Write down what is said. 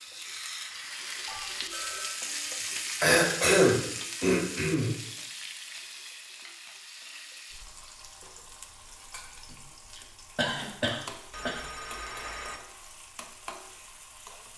(no speech)